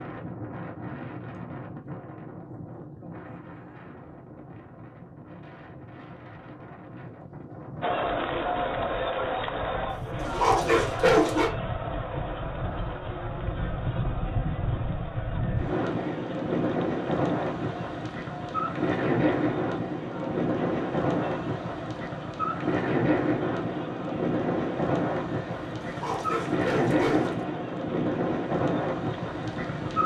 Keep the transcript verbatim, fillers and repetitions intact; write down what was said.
(no speech)